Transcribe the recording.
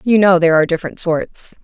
You know there are different sorts.